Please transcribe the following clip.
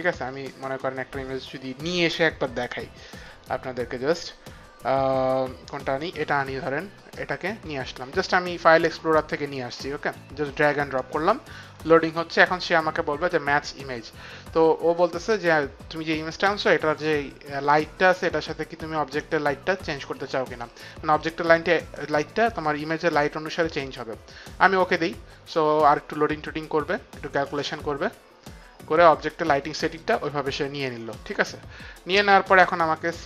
ঠিক আছে, আমি মনে করেন একটা ইমেজ যদি নিয়ে এসে একবার দেখাই আপনাদেরকে, জাস্ট কোনটা আনি, এটা আনি, ধরেন এটাকে নিয়ে আসলাম, জাস্ট আমি ফাইল এক্সপ্লোরার থেকে নিয়ে আসছি। ওকে, জাস্ট ড্র্যাগ অ্যান্ড ড্রপ করলাম, লোডিং হচ্ছে। এখন সে আমাকে বলবে যে ম্যাচ ইমেজ, তো ও বলতেছে যে তুমি যে ইমেজটা আনছো এটার যে লাইটটা আছে এটার সাথে কি তুমি অবজেক্টের লাইটটা চেঞ্জ করতে চাও কিনা, মানে অবজেক্টের লাইটটা তোমার ইমেজের লাইট অনুসারে চেঞ্জ হবে। আমি ওকে দিই, সো আর একটু লোডিং টোডিং করবে, একটু ক্যালকুলেশন করবে, করে অবজেক্টের লাইটিং সেটিংটা ওইভাবে সে নিয়ে নিল। ঠিক আছে, নিয়ে নেওয়ার পর এখন আমাকে